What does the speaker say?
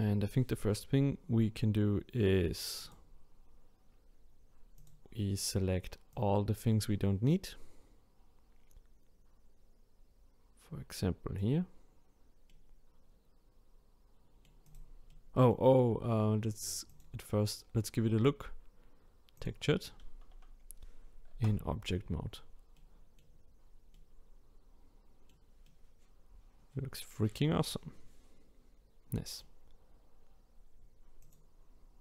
And I think the first thing we can do is we select all the things we don't need. For example, here. That's at first. Let's give it a look. Textured in object mode. It looks freaking awesome. Nice.